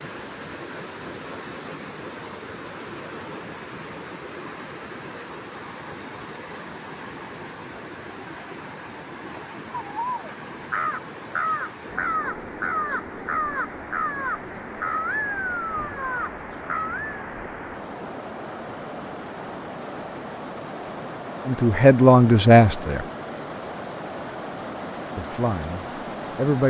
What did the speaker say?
Into headlong disaster. The flying, everybody